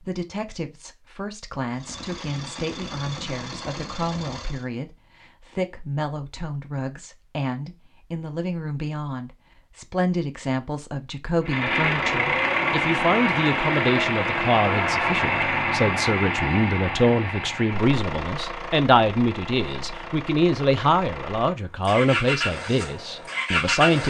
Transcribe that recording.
The detective's first glance took in stately armchairs of the Cromwell period, thick mellow-toned rugs, and, in the living room beyond, splendid examples of Jacobean furniture. "If you find the accommodation of the car insufficient," said Sir Richmond in a tone of extreme reasonableness, "and I admit it is, we can easily hire a larger car in a place like this." Of a scientific